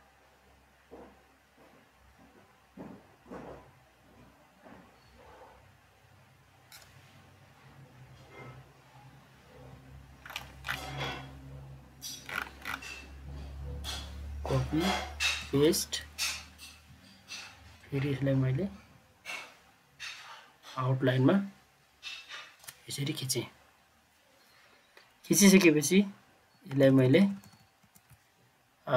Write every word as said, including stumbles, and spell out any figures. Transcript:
Copy paste फेरि यसलाई मैले आउटलाइनमा यसरी खिचेँ। खिचिसकेपछि यसलाई मैले